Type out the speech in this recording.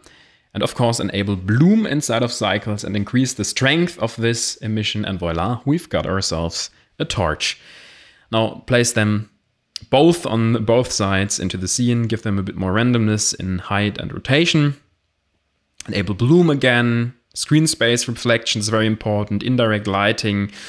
And of course, enable bloom inside of cycles and increase the strength of this emission, and voila, we've got ourselves a torch. Now place them both on both sides into the scene, give them a bit more randomness in height and rotation. Enable bloom again, screen space reflection is very important, indirect lighting,